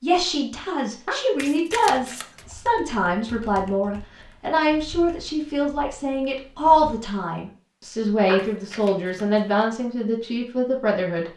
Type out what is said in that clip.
Yes, she does. She really does. Sometimes, replied Laura, and I am sure that she feels like saying it all the time. His way through the soldiers and advancing to the chief of the Brotherhood.